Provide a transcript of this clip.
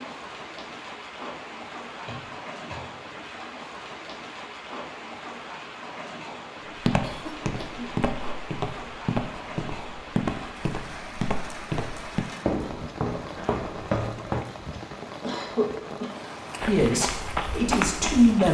Yes, it is too low.